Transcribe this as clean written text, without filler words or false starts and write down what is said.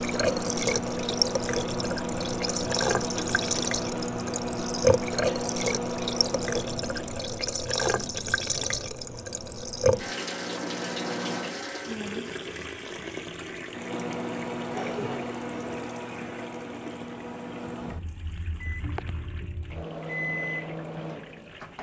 (no speech)